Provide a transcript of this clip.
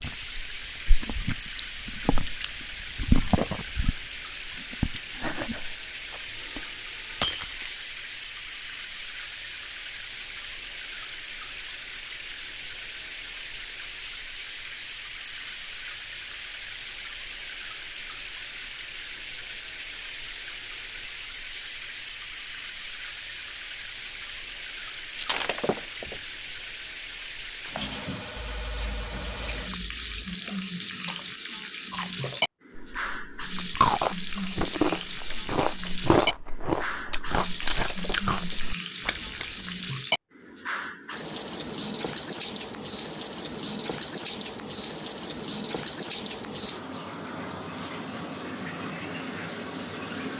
(no speech)